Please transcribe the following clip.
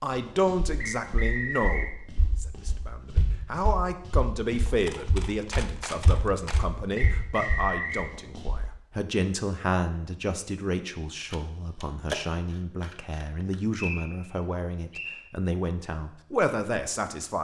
I don't exactly know, said Mr. Bounderby, how I come to be favoured with the attendance of the present company, but I don't inquire. Her gentle hand adjusted Rachel's shawl upon her shining black hair in the usual manner of her wearing it, and they went out. Whether they're satisfied